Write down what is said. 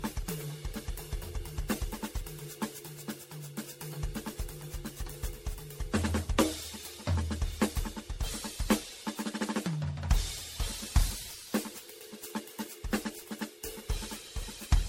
(no speech)